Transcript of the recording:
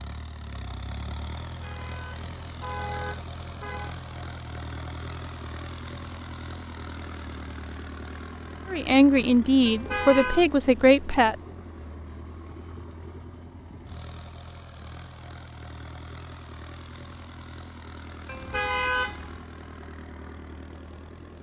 Very angry indeed, for the pig was a great pet.